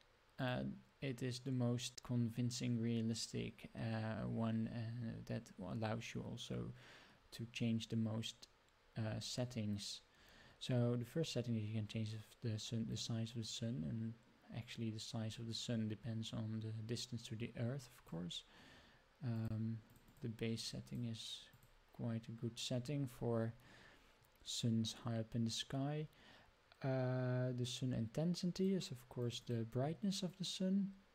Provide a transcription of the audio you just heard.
it is the most convincing, realistic one that allows you also to change the most settings. So the first setting that you can change is the size of the sun, and actually the size of the sun depends on the distance to the Earth, of course. The base setting is quite a good setting for suns high up in the sky. The sun intensity is of course the brightness of the sun,